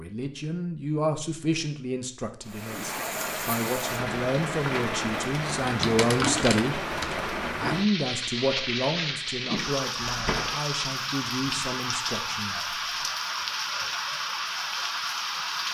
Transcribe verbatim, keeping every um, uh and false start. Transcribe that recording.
religion, you are sufficiently instructed in it by what you have learned from your tutors and your own study, and as to what belongs to an upright man, I shall give you some instruction.